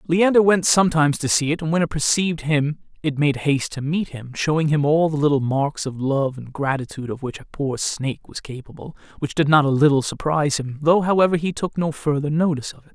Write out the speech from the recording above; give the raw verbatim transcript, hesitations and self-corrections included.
Leander went sometimes to see it, and when it perceived him, it made haste to meet him, showing him all the little marks of love and gratitude of which a poor snake was capable, which did not a little surprise him, though, however, he took no further notice of it.